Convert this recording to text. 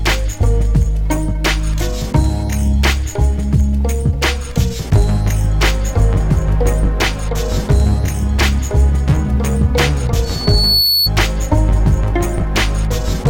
(no speech)